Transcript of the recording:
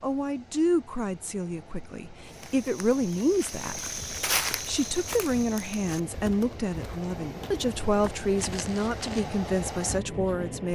"Oh, I do," cried Celia quickly, "if it really means that." She took the ring in her hands and looked at it lovingly. The Village of 12 Trees was not to be convinced by such words made